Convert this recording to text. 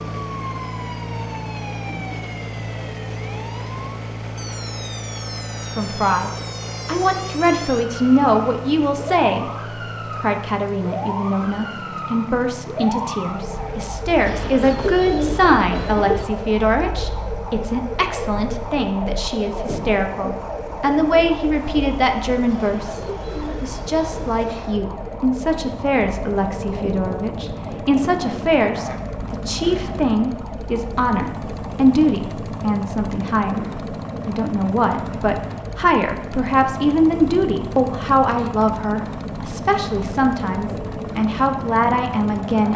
From Fry. "I want dreadfully to know what you will say," cried Katerina Ivanovna, and burst into tears. "Hysterics is a good sign, Alexey Fyodorovitch. It's an excellent thing that she is hysterical." And the way he repeated that German verse was just like you. In such affairs, Alexey Fyodorovitch, in such affairs, the chief thing is honor and duty and something higher. I don't know what, but higher, perhaps, even than duty. Oh, how I love her, especially sometimes, and how glad I am again